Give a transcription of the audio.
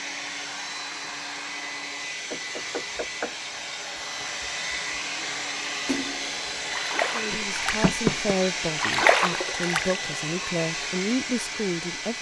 Ladies, Carson Fair of Body, actor in Booker, St. Clair, and neatly schooled in every